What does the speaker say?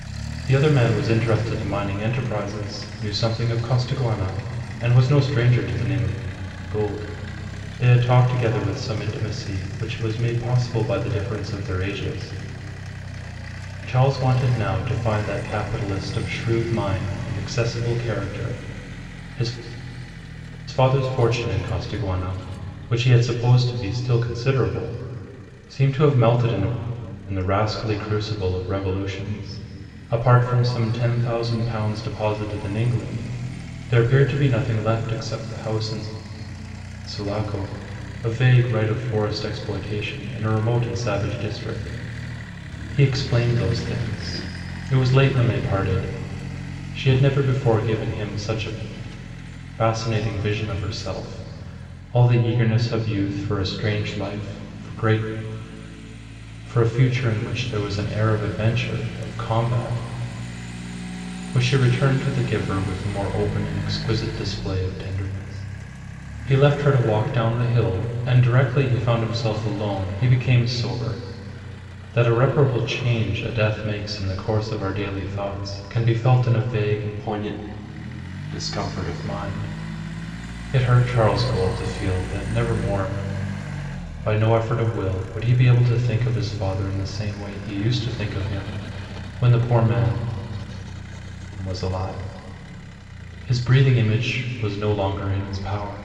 The other man was interested in mining enterprises, knew something of Costaguana, and was no stranger to the name of gold. They had talked together with some intimacy, which was made possible by the difference of their ages. Charles wanted now to find that capitalist of shrewd mind and accessible character. His father's fortune in Costaguana, which he had supposed to be still considerable, seemed to have melted in the rascally crucible of revolutions. Apart from some £10,000 deposited in England, there appeared to be nothing left except the house in Sulaco, a vague right of forest exploitation in a remote and savage district. He explained those things. It was late when they parted. She had never before given him such a fascinating vision of herself, all the eagerness of youth for a strange life, for a future in which there was an air of adventure, of combat, which she returned to the giver with a more open and exquisite display of tenderness. He left her to walk down the hill, and directly he found himself alone, he became sober. That irreparable change a death makes in the course of our daily thoughts can be felt in a vague and poignant discomfort of mind. It hurt Charles Gould to feel that nevermore, by no effort of will, would he be able to think of his father in the same way he used to think of him when the poor man was alive. His breathing image was no longer in his power.